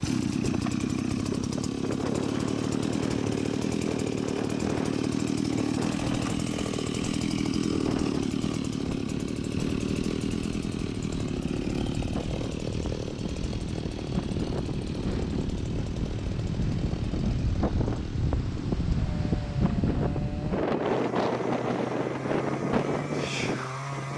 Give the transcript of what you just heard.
(no speech)